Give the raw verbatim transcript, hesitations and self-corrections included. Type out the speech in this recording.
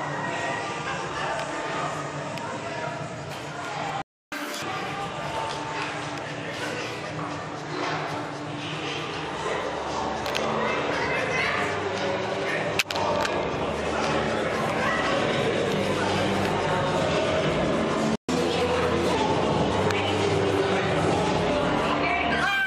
(no speech)